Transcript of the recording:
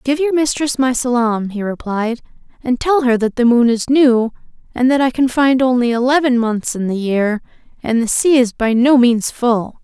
"Give your mistress my salam," he replied, "and tell her that the moon is new, and that I can find only 11 months in the year, and the sea is by no means full."